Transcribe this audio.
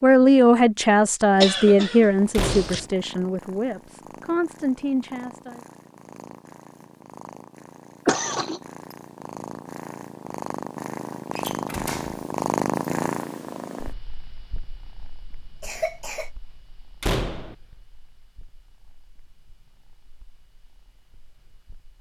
where Leo had chastised the adherents of superstition with whips. Constantine chastised.